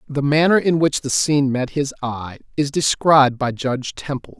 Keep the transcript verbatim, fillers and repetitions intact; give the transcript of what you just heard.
The manner in which the scene met his eye is described by Judge Temple.